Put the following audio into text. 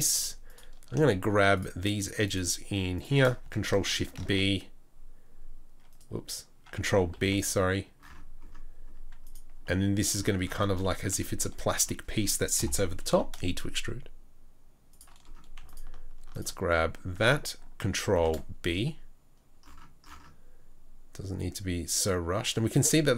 I'm going to grab these edges in here, Control Shift B, whoops, Control B, sorry. And then this is going to be kind of like as if it's a plastic piece that sits over the top, E to extrude. Let's grab that, Control B. Doesn't need to be so rushed. And we can see that